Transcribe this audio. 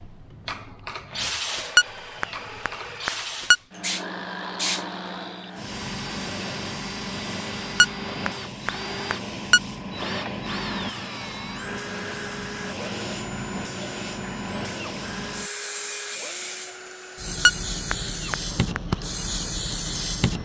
(no speech)